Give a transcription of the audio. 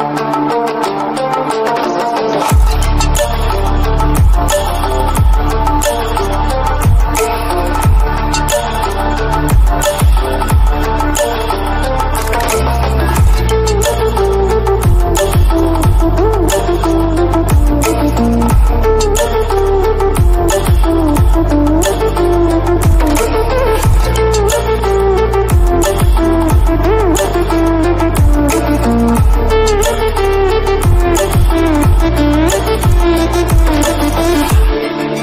(no speech)